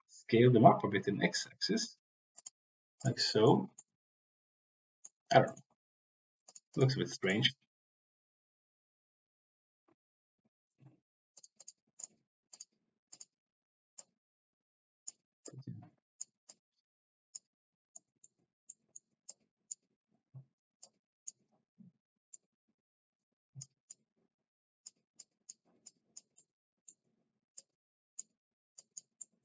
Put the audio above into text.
scale them up a bit in x-axis, like so. I don't know. Looks a bit strange.